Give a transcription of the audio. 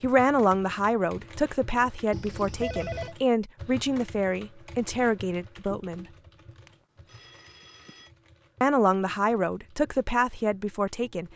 He ran along the high road, took the path he had before taken, and, reaching the ferry, interrogated the boatman.